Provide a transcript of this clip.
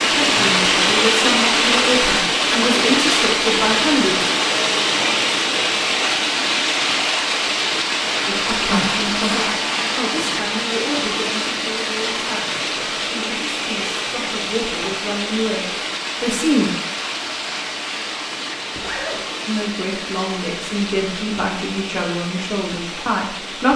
with somewhat creative and was intercepted by hundreds. This time they all began to feel very attached. In the distance, a drop of water was running near. They seemed no great long legs and gently biting each other on the shoulders. Hi.